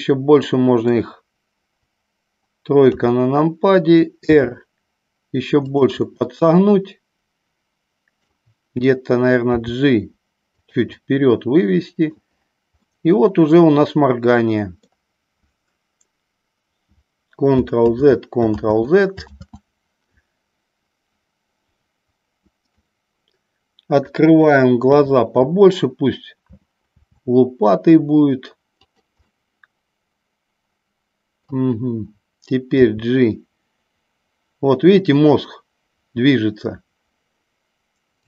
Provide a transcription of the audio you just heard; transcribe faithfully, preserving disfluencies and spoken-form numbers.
еще больше можно их. Тройка на нампаде, R еще больше подсогнуть. Где-то, наверное, G чуть вперед вывести. И вот уже у нас моргание. контрол зет, контрол зет. Открываем глаза побольше, пусть лупатый будет. Угу. Теперь G. Вот видите, мозг движется.